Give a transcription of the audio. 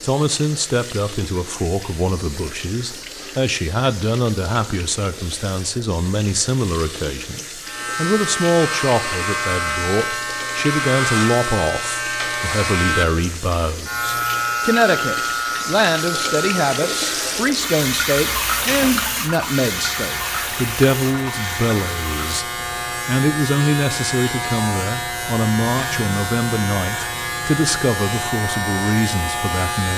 Thomasin stepped up into a fork of one of the bushes, as she had done under happier circumstances on many similar occasions, and with a small chopper that they'd brought, she began to lop off the heavily buried boughs. Connecticut, land of steady habits, freestone steak, and nutmeg steak. The Devil's Bellows, and it was only necessary to come there on a March or November night to discover the forcible reasons for that name.